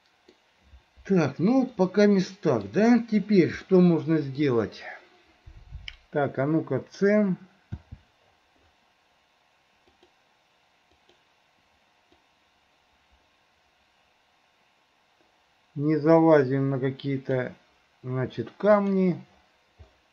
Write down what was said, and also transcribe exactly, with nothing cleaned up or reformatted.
Так, ну вот пока местах, да? Теперь что можно сделать? Так, а ну-ка, C. Не залазим на какие-то, значит, камни.